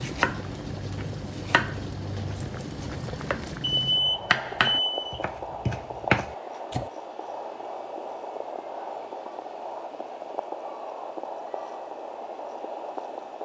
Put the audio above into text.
(no speech)